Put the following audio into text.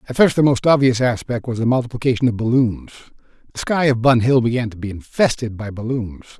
At first, the most obvious aspect was the multiplication of balloons. The sky of Bun Hill began to be infested by balloons.